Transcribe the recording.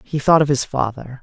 He thought of his father.